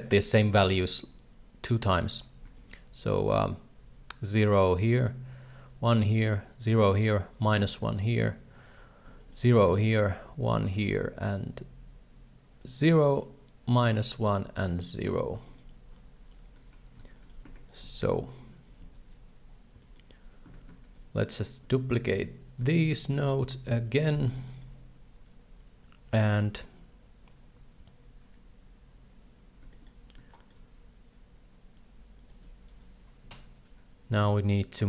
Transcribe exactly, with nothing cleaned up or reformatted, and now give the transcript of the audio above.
the same values two times. So um, zero here, one here, zero here, minus one here, zero here, one here, and zero, minus one, and zero. So let's just duplicate these nodes again, and now we need to